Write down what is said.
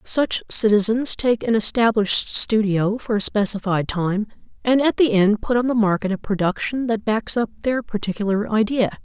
Such citizens take an established studio for a specified time and at the end put on the market a production that backs up their particular idea.